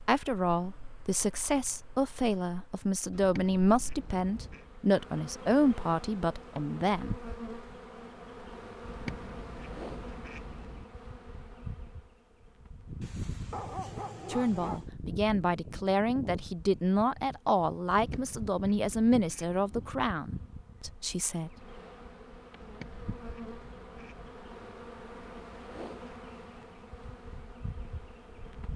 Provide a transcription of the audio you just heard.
After all, the success or failure of Mr. Daubeny must depend not on his own party, but on them. Turnbull began by declaring that he did not at all like Mr. Daubeny as a minister of the Crown, she said.